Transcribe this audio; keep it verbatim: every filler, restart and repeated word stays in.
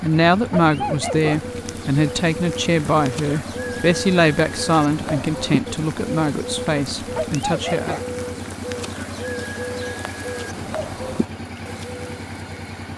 And now that Margaret was there and had taken a chair by her, Bessie lay back silent and content to look at Margaret's face and touch her up.